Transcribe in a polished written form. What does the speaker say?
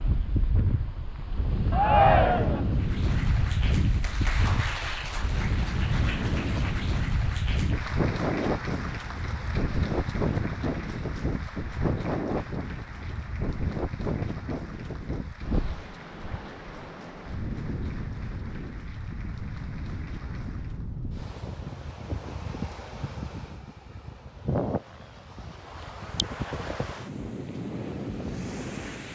(no speech)